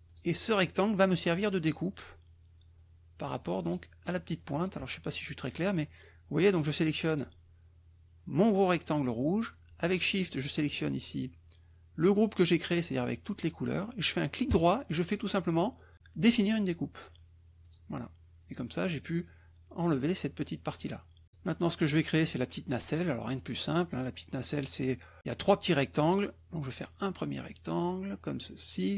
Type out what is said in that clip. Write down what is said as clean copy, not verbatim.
Et ce rectangle va me servir de découpe par rapport donc à la petite pointe. Alors je ne sais pas si je suis très clair, mais vous voyez, donc je sélectionne mon gros rectangle rouge. Avec Shift, je sélectionne ici le groupe que j'ai créé, c'est-à-dire avec toutes les couleurs, et je fais un clic droit et je fais tout simplement définir une découpe. Voilà. Et comme ça, j'ai pu enlever cette petite partie-là. Maintenant, ce que je vais créer, c'est la petite nacelle. Alors, rien de plus simple, hein. La petite nacelle, c'est... Il y a 3 petits rectangles. Donc, je vais faire un premier rectangle, comme ceci.